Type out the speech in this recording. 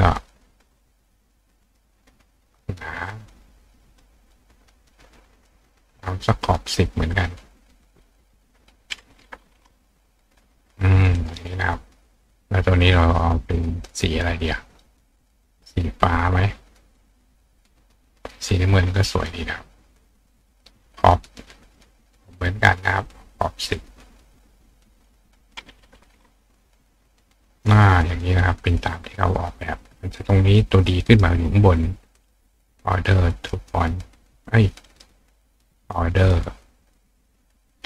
자,เอาสักขอบ10เหมือนกันนี่นะครับแล้วตัวนี้เราเอาเป็นสีอะไรดีอ่ะสีฟ้าไหมสีน้ำเงินก็สวยดีนะครับขอบเหมือนกันนะครับขอบ10อย่างนี้นะครับเป็นตามที่เขาออกแบบมันจะตรงนี้ตัวดีขึ้นมาอยู่ข้างบน order to font order